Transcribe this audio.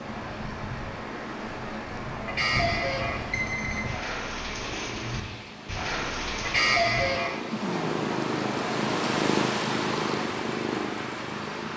(no speech)